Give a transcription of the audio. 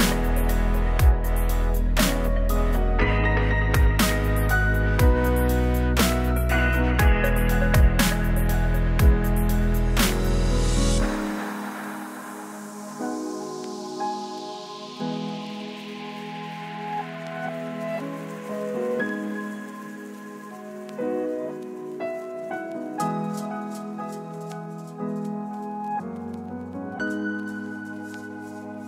(no speech)